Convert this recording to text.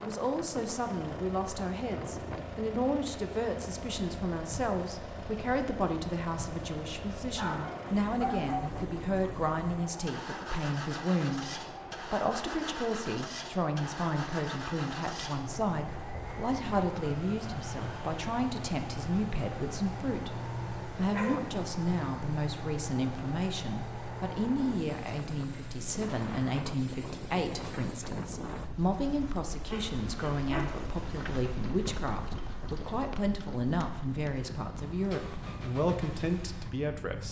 It was all so sudden that we lost our heads, and in order to divert suspicions from ourselves, we carried the body to the house of a Jewish physician. Now and again he could be heard grinding his teeth at the pain of his wound, but Osterbridge-Hawsey, throwing his fine coat and plumed hat to one side, light-heartedly amused himself by trying to tempt his new pet with some fruit. I have not just now the most recent information, but in the year 1857 and 1858, for instance, mobbing and prosecutions growing out of a popular belief in witchcraft were quite plentiful enough in various parts of Europe. And well content to be at rest.